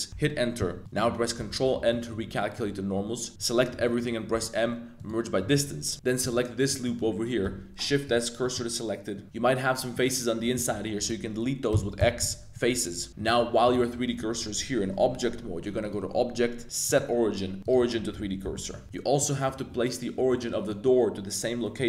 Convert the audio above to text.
hit enter. Now press Ctrl N to recalculate the normals. Select everything and press M, merge by distance. Then select this loop over here. Shift S, cursor to selected. You might have some faces on the inside here, so you can delete those with X, faces. Now while your 3D cursor is here in object mode, you're going to go to object, set origin, origin to 3D cursor. You also have to place the origin of the door to the same location